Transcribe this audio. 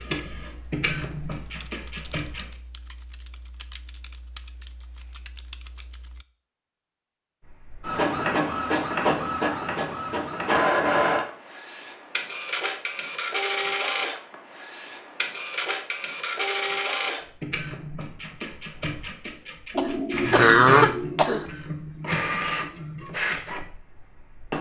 (no speech)